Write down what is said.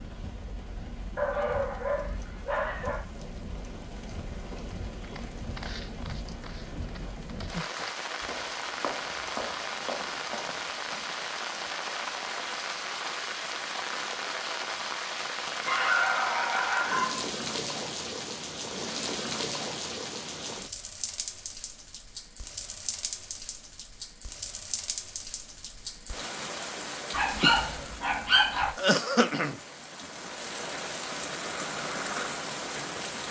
(no speech)